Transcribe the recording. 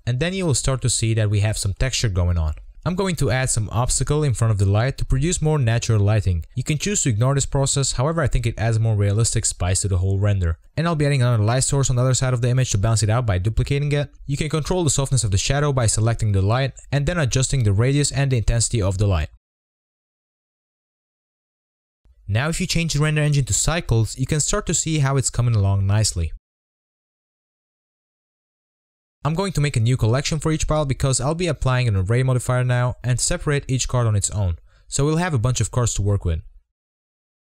and then you will start to see that we have some texture going on. I'm going to add some obstacle in front of the light to produce more natural lighting. You can choose to ignore this process, however I think it adds more realistic spice to the whole render. And I'll be adding another light source on the other side of the image to balance it out by duplicating it. You can control the softness of the shadow by selecting the light and then adjusting the radius and the intensity of the light. Now if you change the render engine to cycles, you can start to see how it's coming along nicely. I'm going to make a new collection for each pile because I'll be applying an array modifier now and separate each card on its own, so we'll have a bunch of cards to work with.